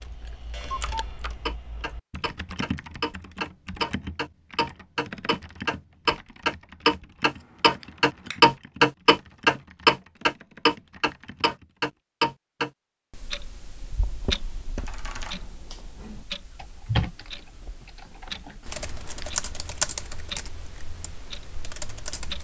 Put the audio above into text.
(no speech)